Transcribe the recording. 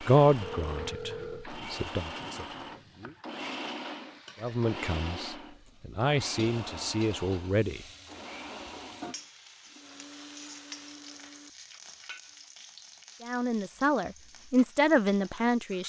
God grant it, said Darkness. Government comes, and I seem to see it already. Down in the cellar, instead of in the pantry,